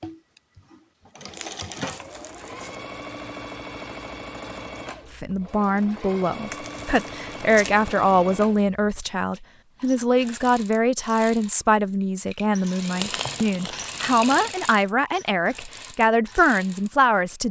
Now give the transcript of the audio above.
In the barn below. But Eric, after all, was only an earth child, and his legs got very tired in spite of the music and the moonlight. Noon, Helma and Ivra and Eric gathered ferns and flowers to